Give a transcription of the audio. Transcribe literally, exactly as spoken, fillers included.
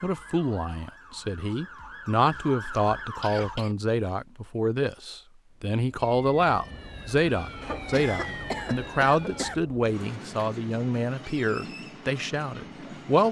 "What a fool I am," said he, "not to have thought to call upon Zadok before this." Then he called aloud, "Zadok, Zadok." And the crowd that stood waiting saw the young man appear. They shouted, "Well,